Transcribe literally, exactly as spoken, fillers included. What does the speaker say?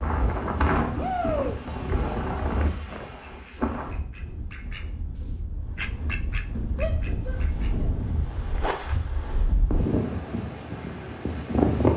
(no speech)